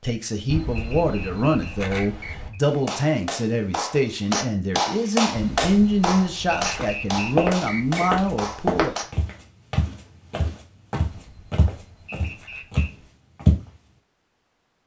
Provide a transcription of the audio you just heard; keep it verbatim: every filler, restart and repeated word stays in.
Takes a heap of water to run it though, double tanks at every station, and there isn't an engine in the shop that can run a mile or pull a...